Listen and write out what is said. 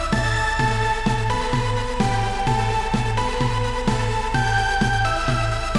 (no speech)